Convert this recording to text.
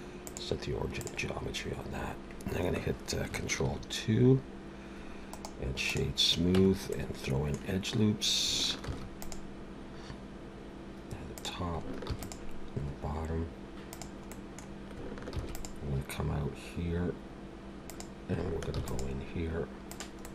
set the origin of geometry on that. And I'm going to hit Control 2 and shade smooth and throw in edge loops at the top and the bottom. I'm going to come out here and we're going to go in here